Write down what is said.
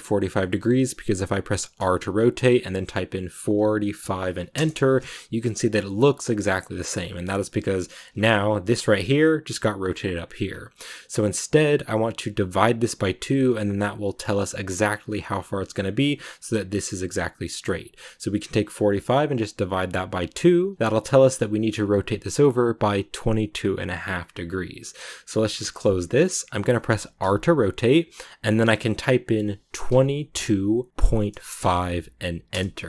45 degrees, because if I press R to rotate and then type in 45 and enter, you can see that it looks exactly the same. And that is because now this right here just got rotated up here. So instead, I want to divide this by 2, and then that will tell us exactly how far it's going to be so that this is exactly straight. So we can take 45 and just divide that by 2. That'll tell us that we need to rotate this over by 22.5 degrees. So let's just close this. I'm going to press R to rotate, and then I can type in 22.5 and enter.